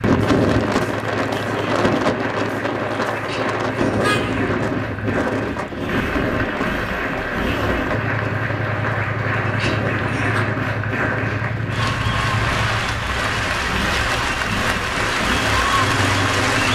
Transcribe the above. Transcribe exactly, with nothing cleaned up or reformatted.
(no speech)